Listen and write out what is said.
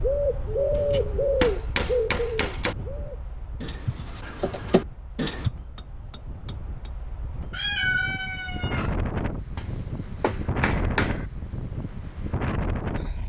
(no speech)